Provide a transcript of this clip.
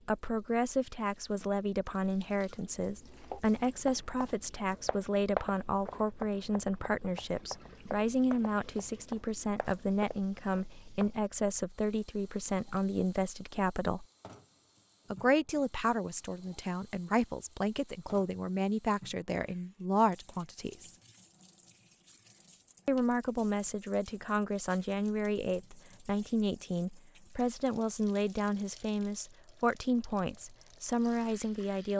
a progressive tax was levied upon inheritances. An excess profits tax was laid upon all corporations and partnerships, rising in amount to 60% of the net income in excess of 33% on the invested capital. A great deal of powder was stored in the town, and rifles, blankets, and clothing were manufactured there in large quantities. A remarkable message read to Congress on January 8, 1918, President Wilson laid down his famous 14 points, summarizing the ideal